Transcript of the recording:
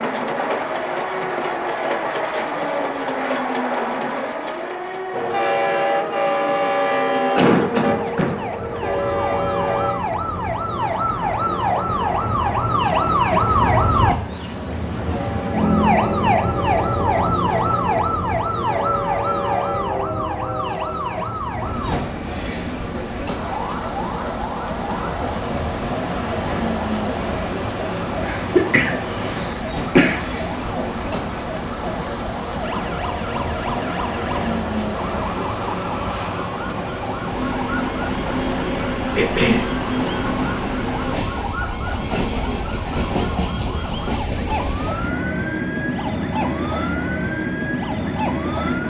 (no speech)